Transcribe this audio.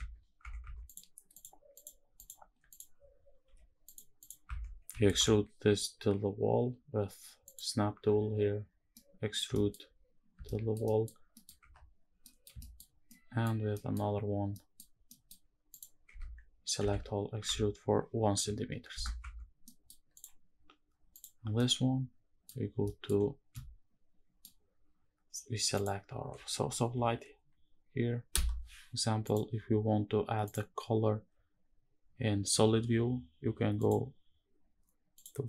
You extrude this till the wall with snap tool here, extrude till the wall, and with another one, select all, extrude for 1 centimeters. On this one, we select our source of light here. Example, if you want to add the color in solid view, you can go to